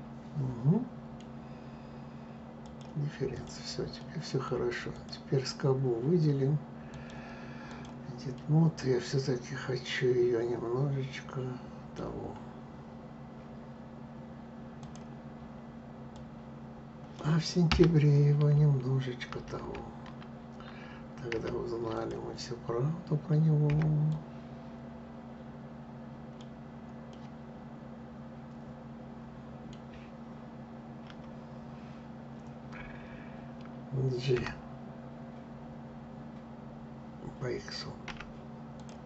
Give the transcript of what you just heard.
Угу. Дифференция. Все, теперь все хорошо. Теперь скобу выделим. Эдит-мод. Я все-таки хочу ее немножечко того. А в сентябре его немножечко того. Тогда узнали мы всю правду про него. G по X.